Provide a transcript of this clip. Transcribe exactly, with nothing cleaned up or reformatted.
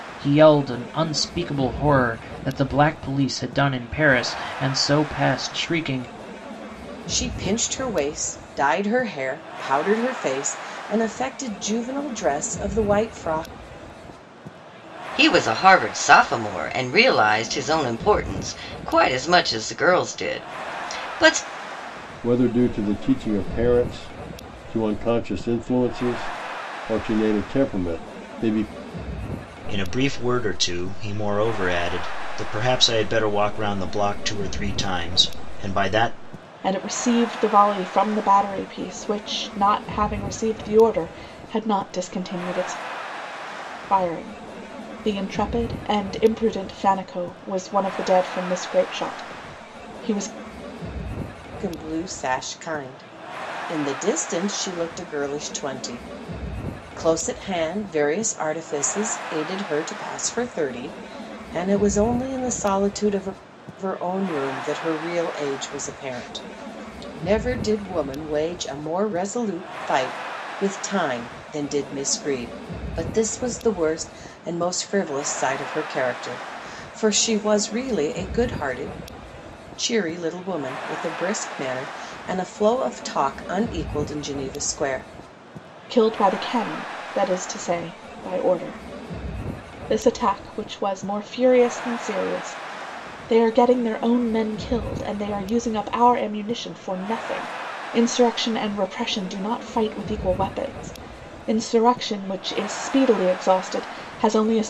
He yelled in unspeakable horror that the black police had done in Paris, and so passed, shrieking. She pinched her waist, dyed her hair, powdered her face, and affected juvenile dress of the white frock. He was a Harvard sophomore and realized his own importance quite as much as the girls did. But whether due to the teaching of parents, to unconscious influences, or to native temperament, they be... In a brief word or two, he moreover added that perhaps I had better walk round the block two or three times, and by that... And it received the volley from the battery piece, which, not having received the order, had not discontinued its firing. The intrepid and imprudent Fannicot was one of the dead from this grape shot. He was blue sash kind. In the distance she looked a girlish twenty. Close at hand, various artifices aided her to pass for thirty, and it was only in the solitude of her, of her own room that her real age was apparent. Never did woman wage a more resolute fight with time than did Miss Greeb, but this was the worst and most frivolous side of her character, for she was really a good-hearted, cheery little woman with a brisk manner and a flow of talk unequalled in Geneva Square. Killed by the cannon, that is to say, by order. This attack, which was more furious than serious. They are getting their own men killed, and they are using up our ammunition for nothing. Insurrection and repression do not fight with equal weapons. Insurrection, which is speedily exhausted, has only a